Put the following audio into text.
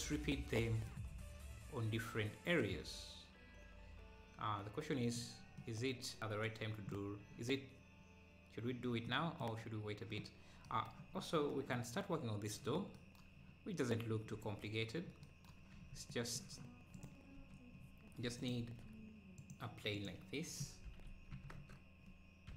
repeat them on different areas. The question is it at the right time to do? Should we do it now or should we wait a bit? Also, we can start working on this door, which doesn't look too complicated. It's just need a plane like this.